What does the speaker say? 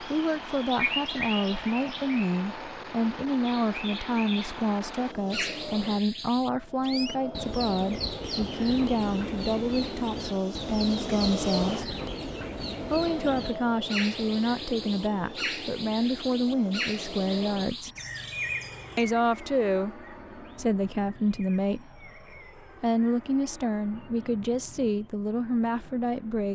We worked for about half an hour with night and noon, and in an hour from the time the squall struck us, and having all our flying kites abroad, we came down to double reef topsails and storm sails. Owing to our precautions, we were not taken aback, but ran before the wind with square yards. "He's off too," said the captain to the mate; and looking astern, we could just see the little hermaphrodite brig